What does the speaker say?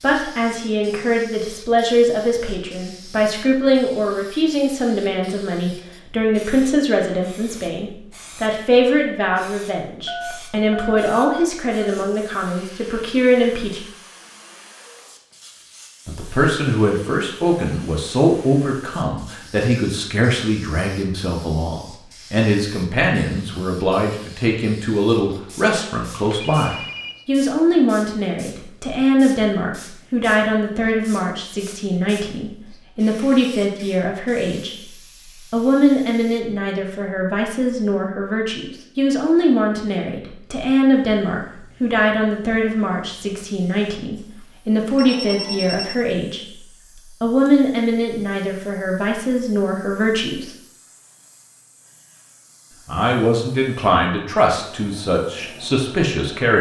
But as he incurred the displeasures of his patron by scrupling or refusing some demands of money during the prince's residence in Spain, that favorite vowed revenge, and employed all his credit among the commons to procure an impeachment. The person who had first spoken was so overcome that he could scarcely drag himself along, and his companions were obliged to take him to a little restaurant close by. He was only Montanaried to Anne of Denmark, who died on the 3rd of March, 1619, in the 45th year of her age, a woman eminent neither for her vices nor her virtues. He was only Montanaried to Anne of Denmark, who died on the 3rd of March, 1619, in the 45th year of her age, a woman eminent neither for her vices nor her virtues. I wasn't inclined to trust to such suspicious characters.